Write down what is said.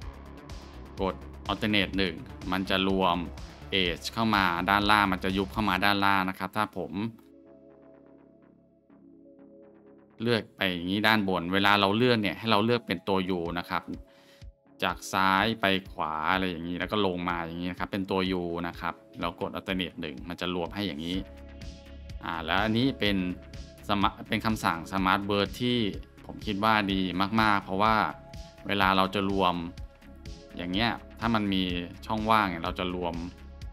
กด alternate 1มันจะรวม edge เข้ามาด้านล่างมันจะยุบเข้ามาด้านล่างนะครับถ้าผมเลือกไปอย่างนี้ด้านบนเวลาเราเลือกเนี่ยให้เราเลือกเป็นตัว U นะครับจากซ้ายไปขวาอะไรอย่างนี้แล้วก็ลงมาอย่างนี้นะครับเป็นตัว U นะครับแล้วกด alternate 1มันจะรวมให้อย่างนี้แล้วอันนี้เป็นคำสั่ง smart word ที่ผมคิดว่าดีมากๆเพราะว่าเวลาเราจะรวมอย่างเงี้ยถ้ามันมีช่องว่างเราจะรวม